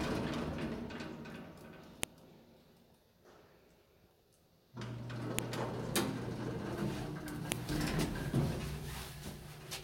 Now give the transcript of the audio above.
(no speech)